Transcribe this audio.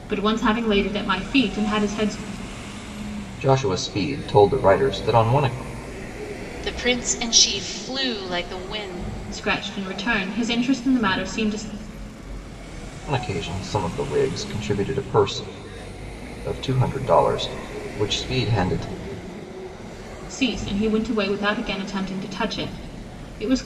but once having laid it at my feet and had his head... Joshua Speed told the writers that on one occasion the prince and she flew like the wind. Scratched in return, his interest in the matter seemed to... On occasion, some of the Whigs contributed a purse of $200, which Speed handed to... Ceased, and he went away without again attempting to touch it. It was